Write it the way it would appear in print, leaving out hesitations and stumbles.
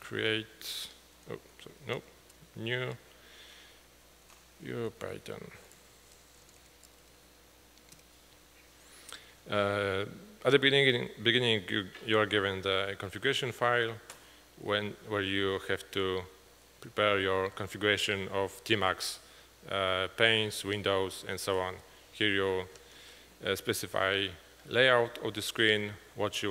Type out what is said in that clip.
create, new EuroPython. At the beginning you are given the configuration file where you have to prepare your configuration of Tmax panes, windows, and so on. Here you specify layout of the screen, what you